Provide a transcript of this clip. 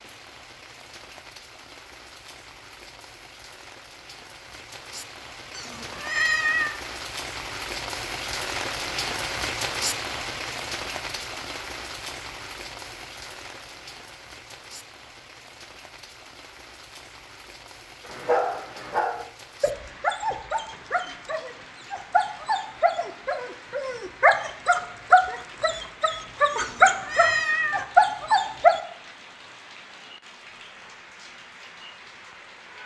(no speech)